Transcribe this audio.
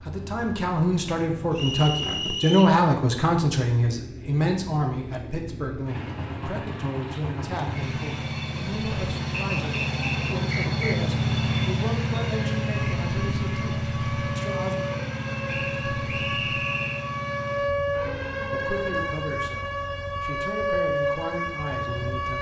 At the time Calhoun started for Kentucky, General Halleck was concentrating his immense army at Pittsburgh Landing, preparatory to an attack on the fort. General Advisor Wilfred Ayres was running for attention paid by Minnesota. Mr. Osborne but quickly recovered herself. She turned a pair of inquiring eyes on the lieutenant.